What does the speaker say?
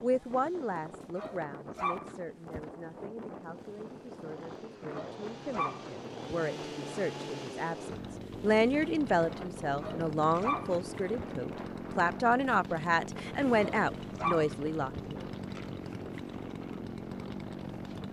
With one last look round to make certain there was nothing in the calculated disorder of his room to incriminate him, were it to be searched in his absence, Lanyard enveloped himself in a long, full-skirted coat, clapped on an opera hat, and went out, noisily locking